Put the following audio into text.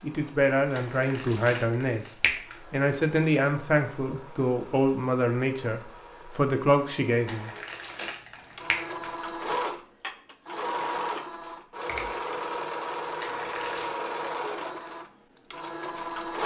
It is better than trying to hide a nest, and I certainly am thankful to old Mother Nature for the cloak she gave me.